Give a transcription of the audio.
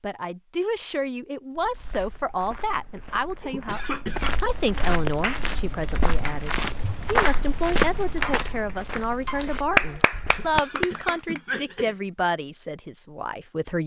But I do assure you it was so for all that, and I will tell you how. I think, Eleanor, she presently added, we must employ Edward to take care of us and I'll return to Barton. Love, you contradict everybody, said his wife with her